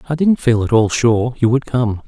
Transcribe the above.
I didn't feel at all sure you would come.